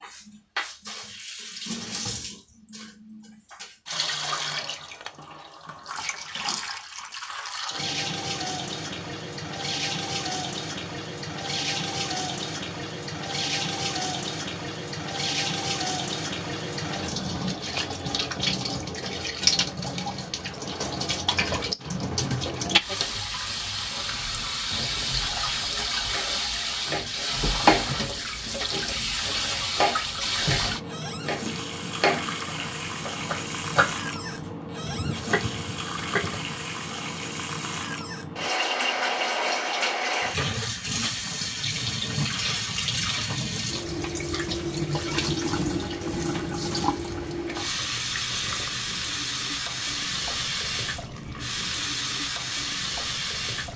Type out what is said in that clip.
(no speech)